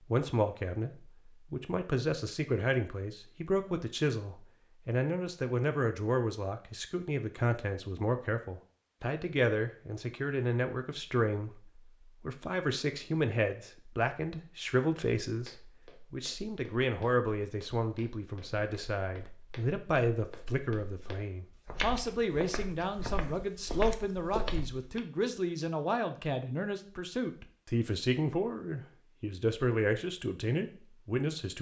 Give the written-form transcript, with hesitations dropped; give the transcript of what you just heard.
One small cabinet, which might possess a secret hiding place, he broke with the chisel, and I noticed that whenever a drawer was locked his scrutiny of the contents was more careful. Tied together and secured in a network of string were 5 or 6 human heads, blackened, shriveled faces, which seemed to grin horribly as they swung deeply from side to side, lit up by the flicker of the flame. "Possibly racing down some rugged slope in the Rockies with 2 grizzlies and a wildcat in earnest pursuit." "Thief is seeking for. He is desperately anxious to obtain it. Witness his